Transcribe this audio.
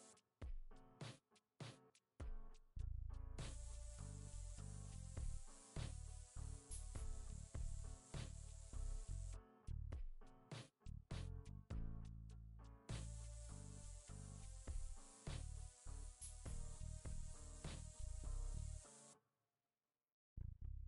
(no speech)